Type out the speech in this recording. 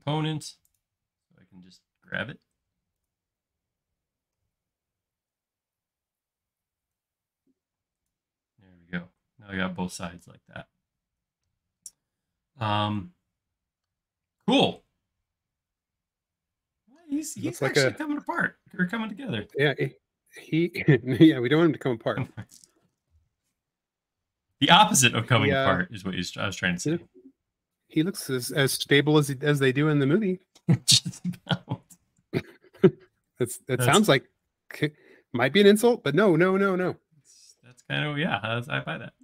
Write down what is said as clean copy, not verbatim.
components. So I can just grab it. There we go. Now I got both sides like that. Cool. He's actually coming apart or coming together. Yeah, yeah, we don't want him to come apart. The opposite of coming apart is what I was trying to say. He looks as stable as they do in the movie. Just about. That sounds like might be an insult, but no. That's kind of, yeah, I buy that.